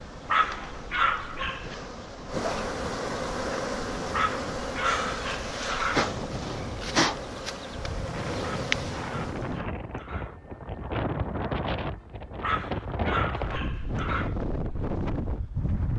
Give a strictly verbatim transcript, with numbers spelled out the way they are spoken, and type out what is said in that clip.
(no speech)